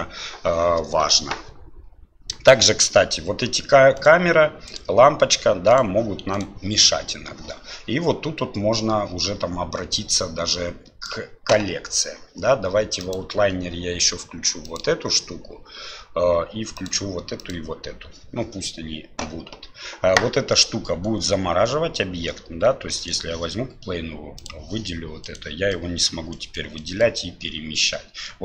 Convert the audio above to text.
важно. Также, кстати, вот эти камера, лампочка, да, могут нам мешать иногда. И вот тут вот можно уже там обратиться даже к коллекции. Да, давайте в аутлайнере я еще включу вот эту штуку. И включу вот эту и вот эту. Ну, пусть они будут. Вот эта штука будет замораживать объект. Да, то есть, если я возьму к плейну, выделю вот это, я его не смогу теперь выделять и перемещать.